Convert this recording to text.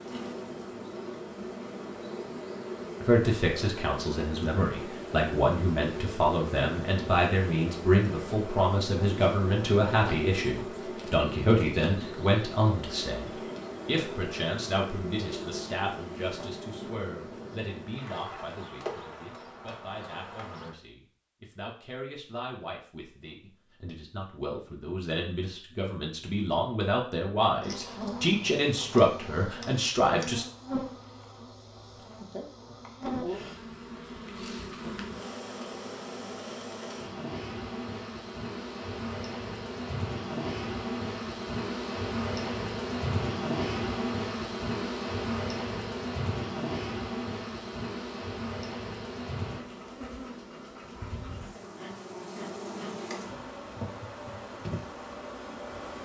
For to fix his counsels in his memory, like one who meant to follow them, and by their means bring the full promise of his government to a happy issue. Don Quixote then went on to say, "If perchance thou permittest the staff of justice to swerve, let it be not by the weight of it, but by that of mercy. If thou carriest thy wife with thee, and it is not well for those that administer governments to be long without their wives, teach and instruct her, and strive to...